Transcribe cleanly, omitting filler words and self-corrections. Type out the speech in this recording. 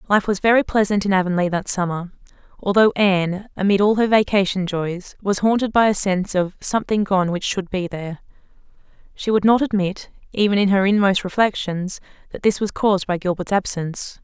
Life was very pleasant in Avonlea that summer, although Anne, amid all her vacation joys, was haunted by a sense of something gone which should be there. She would not admit, even in her inmost reflections, that this was caused by Gilbert's absence.